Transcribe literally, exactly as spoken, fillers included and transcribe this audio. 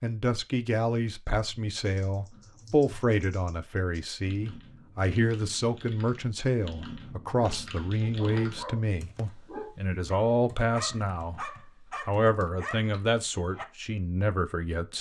And dusky galleys past me sail, full freighted on a fairy sea. I hear the silken merchants hail across the ringing waves to me. And it is all past now. However, a thing of that sort she never forgets.